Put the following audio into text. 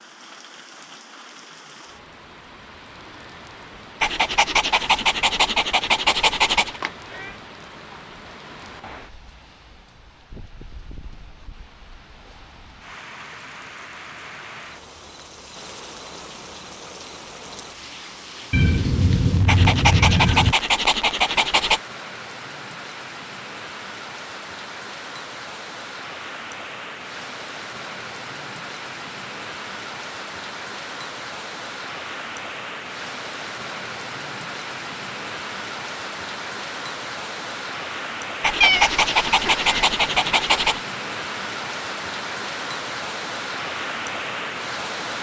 (no speech)